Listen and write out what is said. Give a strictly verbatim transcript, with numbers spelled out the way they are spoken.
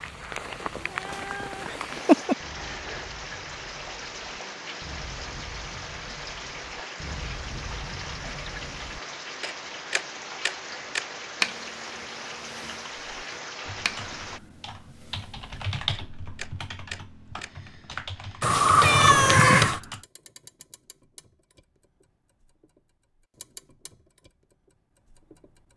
(no speech)